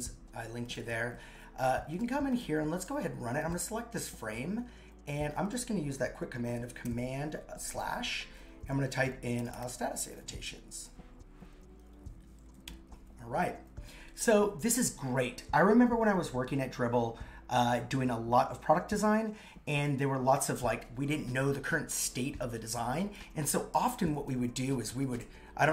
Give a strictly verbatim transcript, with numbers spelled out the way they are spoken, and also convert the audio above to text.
I linked you there. Uh, you can come in here and let's go ahead and run it. I'm going to select this frame and I'm just going to use that quick command of command slash. I'm going to type in uh, status annotations. All right. So this is great. I remember when I was working at Dribbble, uh, doing a lot of product design, and there were lots of like, we didn't know the current state of the design. And so often what we would do is we would, I don't